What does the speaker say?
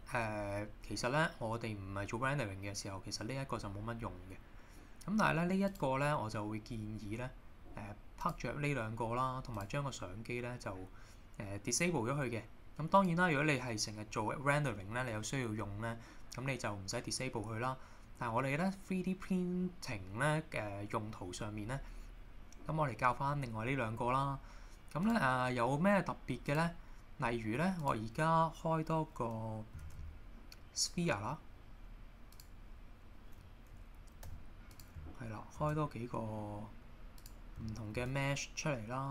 其實咧我哋唔係做 rendering 嘅時候，其實呢一個就冇乜用嘅。咁但係咧呢一個咧，我就會建議咧拍着呢兩個啦，同埋將個相機咧就disable 咗佢嘅。咁當然啦，如果你係成日做 rendering 咧，你有需要用咧，咁你就唔使 disable 佢啦。但係我哋咧 3D printing 咧嘅用途上面咧，咁我哋教翻另外呢兩個啦。咁咧有咩特別嘅咧？例如咧，我而家開多個 sphere 啦，係啦，開多幾個唔同嘅 mesh 出嚟啦。